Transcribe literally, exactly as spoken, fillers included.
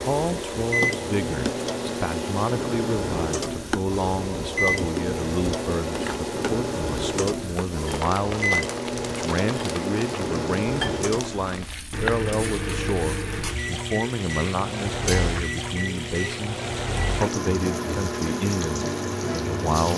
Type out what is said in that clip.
Paul Troy's vigor spasmodically revived to prolong the struggle yet a little further to the foot of a slope more than a mile in length, which ran to the ridge of a range of hills lying parallel with the shore and forming a monotonous barrier between the basin of cultivated country inland and the wild